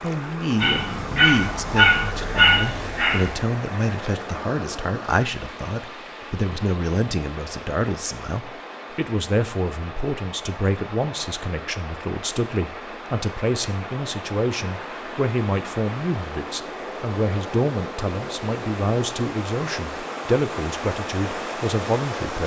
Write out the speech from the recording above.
"Oh, me!" exclaimed Mr. Flannery, in a tone that might have touched the hardest heart, I should have thought, but there was no relenting in Rosa Dartle's smile. It was therefore of importance to break at once his connection with Lord Studley, and to place him in a situation where he might form new habits, and where his dormant talents might be roused to exertion. Delacour's gratitude was a voluntary